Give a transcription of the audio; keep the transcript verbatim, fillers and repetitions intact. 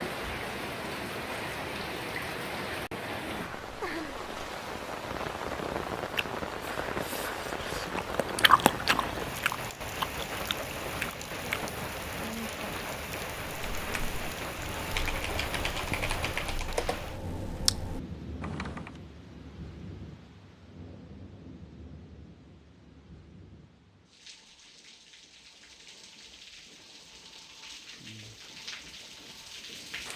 (no speech)